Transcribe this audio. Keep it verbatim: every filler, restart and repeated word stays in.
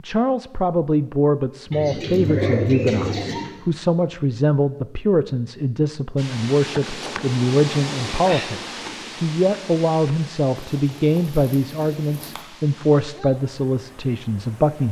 Charles probably bore but small favor to the Huguenots, who so much resembled the Puritans in discipline and worship, in religion and politics. He yet allowed himself to be gained by these arguments, enforced by the solicitations of Buckingham.